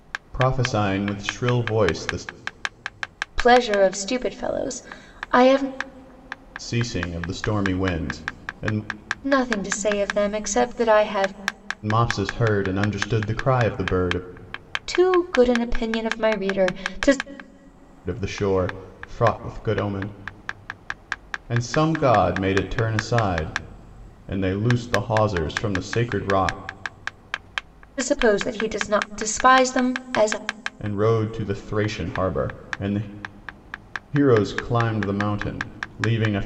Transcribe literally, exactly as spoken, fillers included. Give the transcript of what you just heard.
prophesying with shrill voice the pleasure of stupid fellows. I have ceasing of the stormy winds, and nothing to say of them except that I have Mopsus heard and understood the cry of the bird. Too good an opinion of my reader to of the shore, fraught with good omen. And some god made it turn aside, and they loosed the hawsers from the sacred rock, to suppose that he does not despise them as and rode to the Thracian harbor, and the heroes climbed the mountain, leaving a